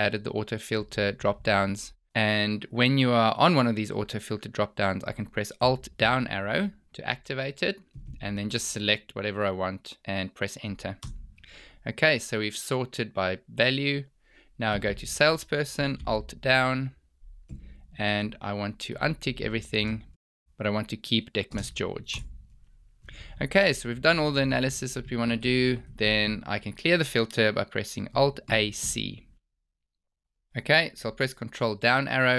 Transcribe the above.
added the auto filter drop downs. And when you are on one of these auto filter drop downs, I can press Alt down arrow to activate it, and then just select whatever I want and press enter. Okay, so we've sorted by value. Now I go to salesperson, Alt down, and I want to untick everything, but I want to keep Deckmas George. Okay, so we've done all the analysis that we want to do. Then I can clear the filter by pressing Alt AC. Okay, so I'll press Control down arrow